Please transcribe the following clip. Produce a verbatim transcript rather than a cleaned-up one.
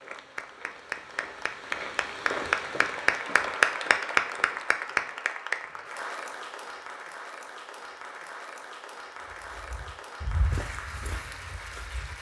(no speech)